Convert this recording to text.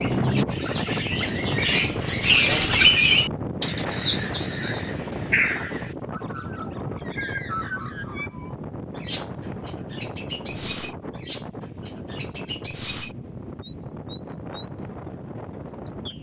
(no speech)